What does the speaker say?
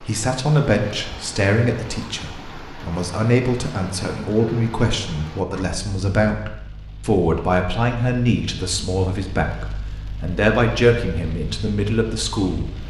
He sat on a bench, staring at the teacher, and was unable to answer an ordinary question what the lesson was about, forward by applying her knee to the small of his back, and thereby jerking him into the middle of the school